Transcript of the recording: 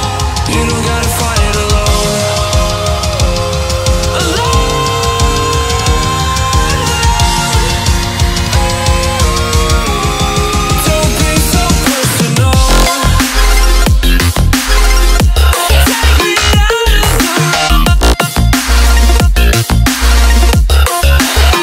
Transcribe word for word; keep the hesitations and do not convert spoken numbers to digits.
You don't gotta fight it alone.